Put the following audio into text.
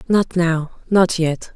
Not now, not yet.